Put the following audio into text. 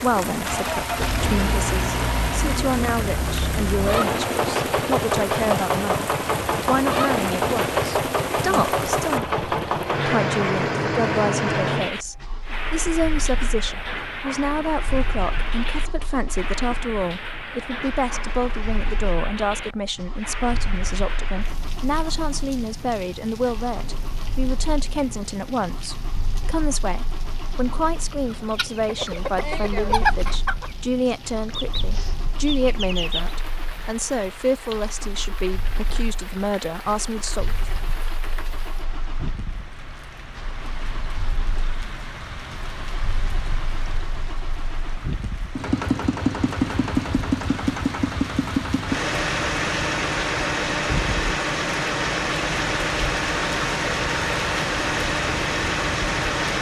"Well then," said Cuthbert between kisses, "since you are now rich, and your own mistress, not that I care about money, why not marry me at once?" "Stop!" cried Juliet, the blood rising to her face. This is only supposition. It was now about 4 o'clock, and Cuthbert fancied that after all, it would be best to boldly ring at the door and ask admission in spite of Mrs. Octagon. "Now that Aunt Selina is buried and the will read, we return to Kensington at once. Come this way." When quite screened from observation by the friendly leafage, Juliet turned quickly. "Juliet may know that, and so, fearful lest he should be accused of the murder, asked me to stop."